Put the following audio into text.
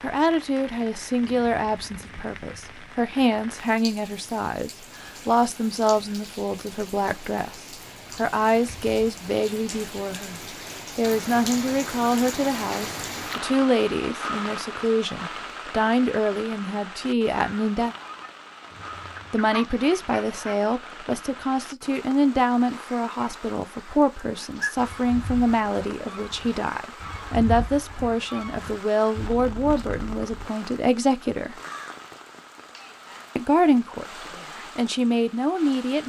Her attitude had a singular absence of purpose. Her hands, hanging at her sides, lost themselves in the folds of her black dress. Her eyes gazed vaguely before her. There was nothing to recall her to the house. The two ladies, in their seclusion, dined early and had tea at an endowment. The money produced by the sale was to constitute an endowment for a hospital for poor persons suffering from the malady of which he died, and of this portion of the will Lord Warburton was appointed executor. Gardencourt, and she made no immediate